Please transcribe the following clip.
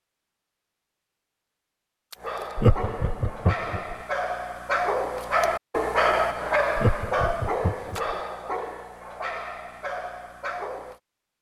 (no speech)